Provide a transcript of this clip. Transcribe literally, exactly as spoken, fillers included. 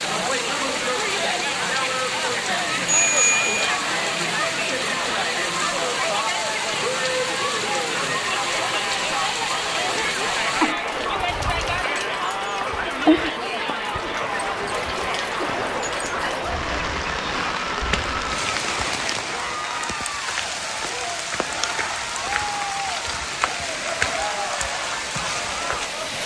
(no speech)